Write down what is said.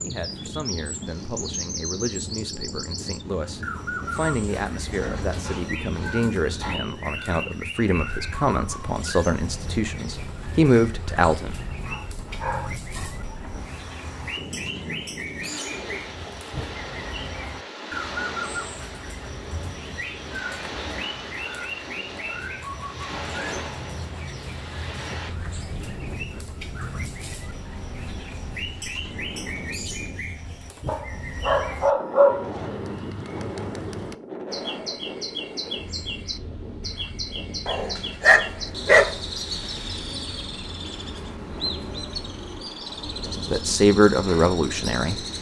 He had for some years been publishing a religious newspaper in St. Louis. Finding the atmosphere of that city becoming dangerous to him on account of the freedom of his comments upon Southern institutions, he moved to Alton. That savored of the revolutionary.